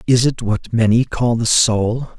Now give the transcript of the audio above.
Is it what many call the soul?